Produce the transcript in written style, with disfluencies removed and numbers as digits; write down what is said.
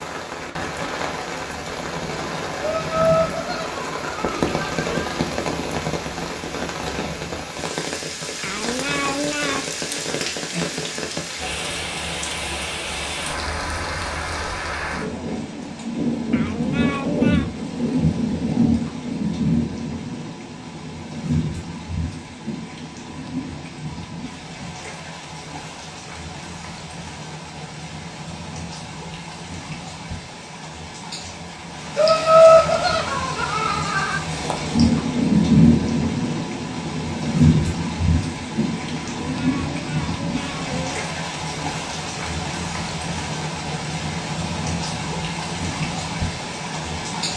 (no speech)